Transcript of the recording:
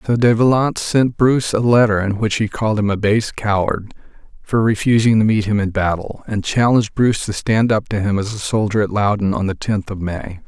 The De Valence sent Bruce a letter in which he called him a base coward for refusing to meet him in battle, and challenged Bruce to stand up to him as a soldier at Loudon on the 10th of May.